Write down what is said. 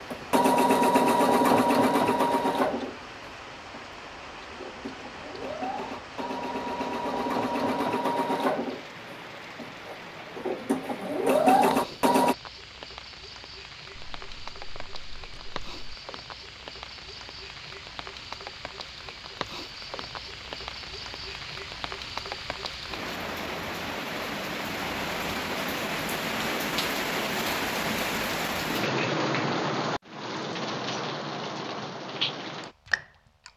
(no speech)